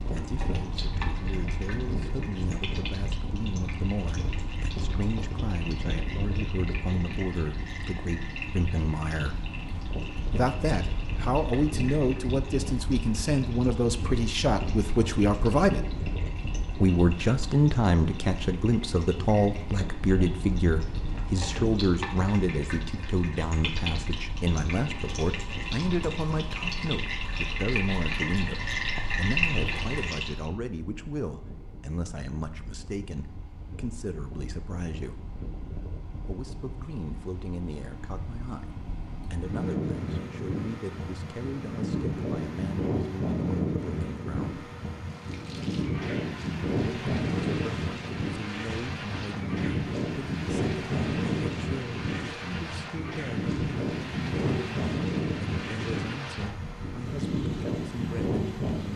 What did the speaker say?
Anti-flames suddenly over the vast gloom of the moor, a strange cry which I had already heard upon the border, the great Rincon Mire. Without that, how are we to know to what distance we can send one of those pretty shot with which we are provided? We were just in time to catch a glimpse of the tall, black-bearded figure, his shoulders rounded as he tiptoed down the passage. In my last report, I ended up on my top note with Barrymore at the window, and now I have quite a budget already which will, unless I am much mistaken, considerably surprise you. A wisp of green floating in the air caught my eye, and another glimpse showed me that it was carried on a stick by a man who was moving over the broken ground.